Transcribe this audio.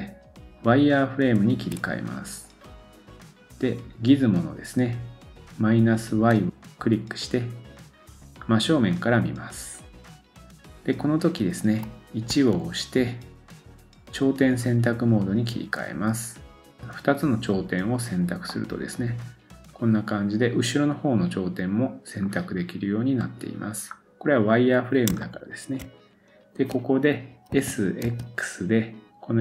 ワイヤーフレームに切り替えます。で、ギズモのですね、-Y をクリックして真正面から見ます。で、この時ですね、1を押して頂点選択モードに切り替えます。2つの頂点を選択するとですね、こんな感じで後ろの方の頂点も選択できるようになっています。これはワイヤーフレームだからですね。で、ここで SX で